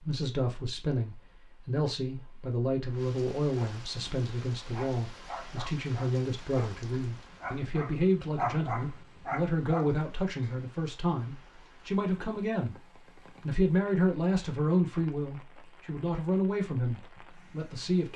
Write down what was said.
Mrs. Duff was spinning, and Elsie, by the light of a little oil lamp suspended against the wall, was teaching her youngest brother to read. And if he had behaved like a gentleman, and let her go without touching her the first time, she might have come again. And if he had married her at last of her own free will, she would not have run away from him, let the sea of